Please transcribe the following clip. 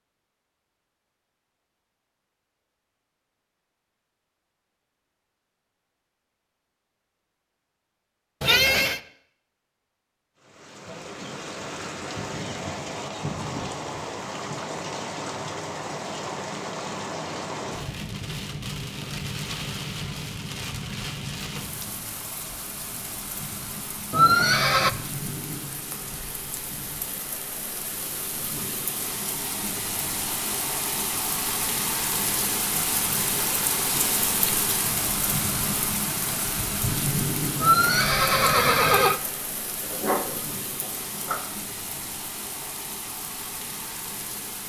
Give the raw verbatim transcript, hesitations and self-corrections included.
(no speech)